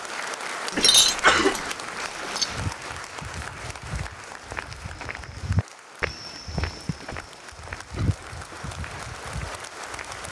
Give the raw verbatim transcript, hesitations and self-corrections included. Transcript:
(no speech)